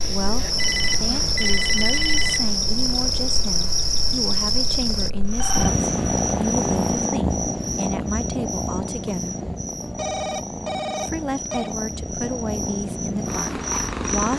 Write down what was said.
Well, then it is no use saying any more just now. You will have a chamber in this house. You will live with me, and at my table altogether. Humphrey left Edward to put away these in the cart, while